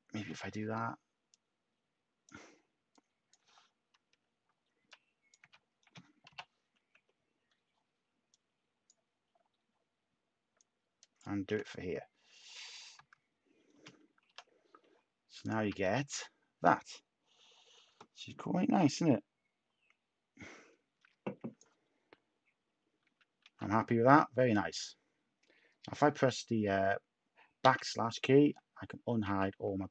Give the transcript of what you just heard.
maybe if I do that. And do it for here. So now you get that. Which is quite nice, isn't it? I'm happy with that. Very nice. Now if I press the backslash key, I can unhide all my